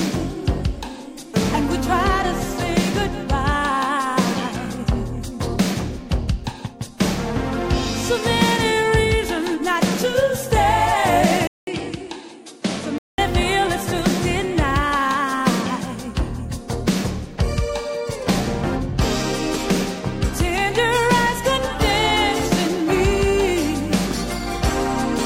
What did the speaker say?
(no speech)